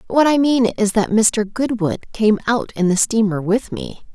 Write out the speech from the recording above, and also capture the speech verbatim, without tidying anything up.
What I mean is that Mister Goodwood came out in the steamer with me.